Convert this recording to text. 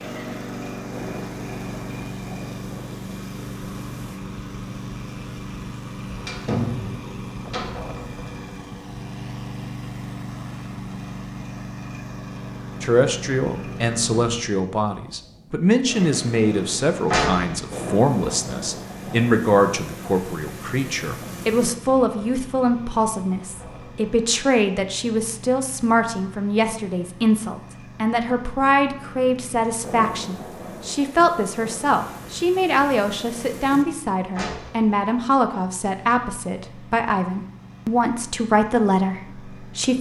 Terrestrial and celestial bodies, but mention is made of several kinds of formlessness in regard to the corporeal creature. It was full of youthful impulsiveness. It betrayed that she was still smarting from yesterday's insult, and that her pride craved satisfaction. She felt this herself. She made Alyosha sit down beside her, and Madame Holikov sat opposite by Ivan. Once to write the letter. She